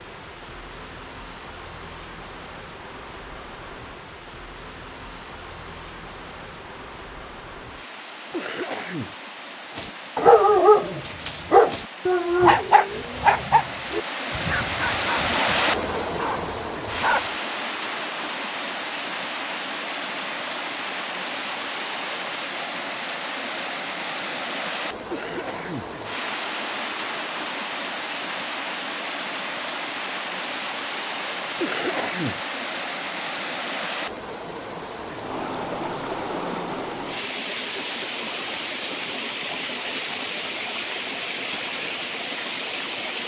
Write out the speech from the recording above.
(no speech)